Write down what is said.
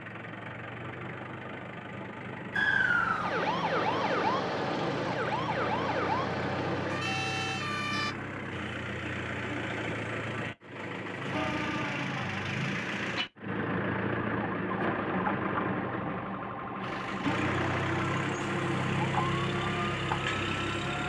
(no speech)